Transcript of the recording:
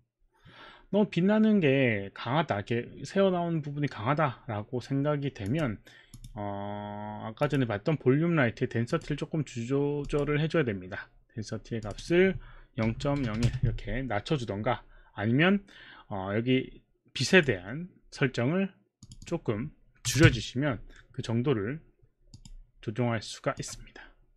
너무 빛나는 게 강하다, 이렇게 새어나오는 부분이 강하다 라고 생각이 되면 아까 전에 봤던 볼륨 라이트의 덴서티를 조금 조절을 해줘야 됩니다. 덴서티의 값을 0.01 이렇게 낮춰주던가, 아니면 여기 빛에 대한 설정을 조금 줄여주시면 그 정도를 조정할 수가 있습니다.